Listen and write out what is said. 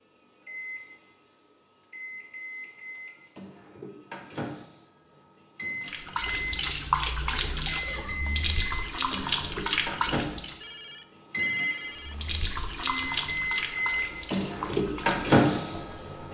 (no speech)